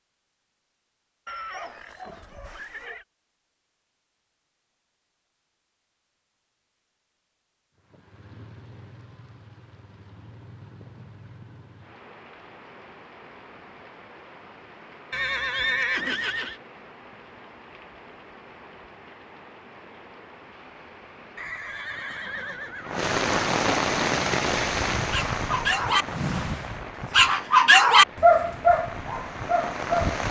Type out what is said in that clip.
(no speech)